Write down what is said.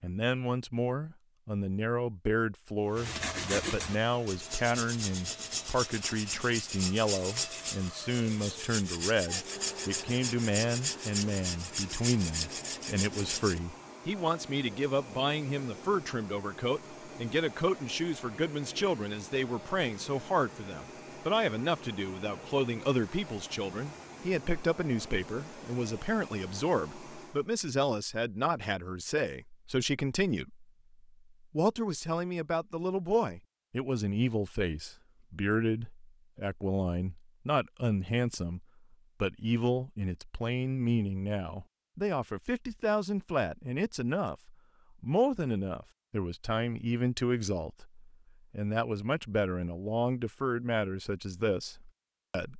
And then once more, on the narrow, bared floor that but now was patterned in parquetry traced in yellow and soon must turn to red, it came to man and man between them, and it was free. He wants me to give up buying him the fur-trimmed overcoat and get a coat and shoes for Goodman's children as they were praying so hard for them. But I have enough to do without clothing other people's children. He had picked up a newspaper and was apparently absorbed, but Mrs. Ellis had not had her say, so she continued. Walter was telling me about the little boy. It was an evil face, bearded, aquiline, not unhandsome, but evil in its plain meaning now. They offer $50,000 flat, and it's enough. More than enough. There was time even to exult, and that was much better in a long-deferred matter such as this.